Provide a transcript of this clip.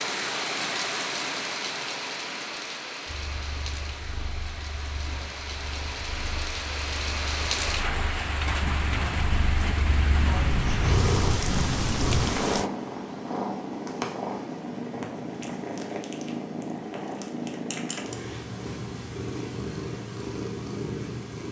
(no speech)